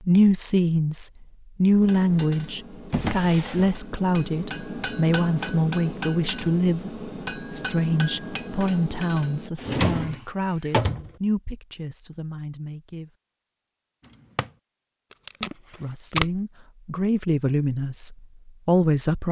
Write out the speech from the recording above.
New scenes, new language, skies less clouded may once more wake the wish to live. Strange, foreign towns astir and crowded, new pictures to the mind may give. Rustling, gravely voluminous, always upright.